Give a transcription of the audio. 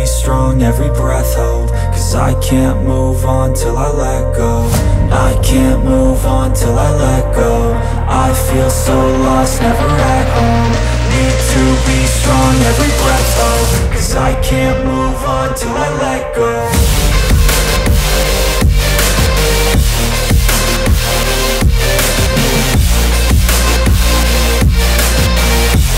strong, every breath hold, 'cause I can't move on till I let go. I can't move on till I let go. I feel so lost, never at home. Need to be strong, every breath hold, 'cause I can't move on till I let go.